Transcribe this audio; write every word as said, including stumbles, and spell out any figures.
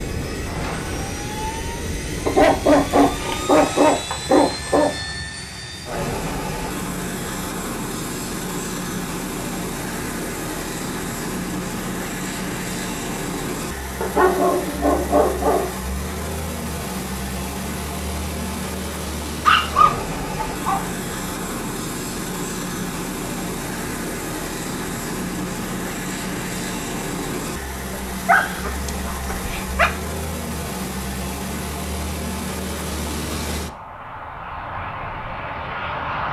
(no speech)